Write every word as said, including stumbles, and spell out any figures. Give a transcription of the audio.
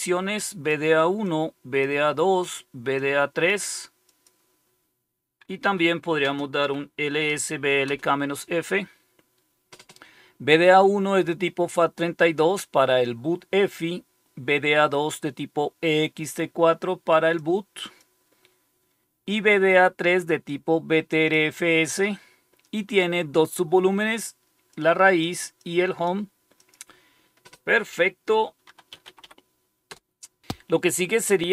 B D A uno, B D A dos, B D A tres. Y también podríamos dar un L S B L K-F. B D A uno es de tipo F A T treinta y dos para el boot E F I. B D A dos de tipo E X T cuatro para el boot. Y B D A tres de tipo B T R F S. Y tiene dos subvolúmenes, la raíz y el home. Perfecto. Lo que sigue sería